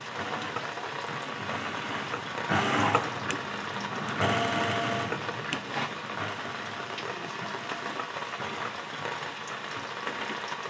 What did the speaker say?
(no speech)